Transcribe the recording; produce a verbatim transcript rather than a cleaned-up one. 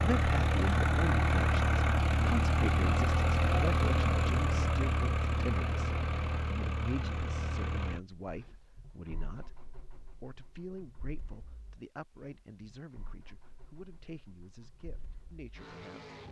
could have input memory connections. Consequently, existence of molecular charges still work continuous. He would have hated this certain man's wife, would he not? Or to feeling grateful to the upright and deserving creature who would have taken you as his gift. Nature, perhaps,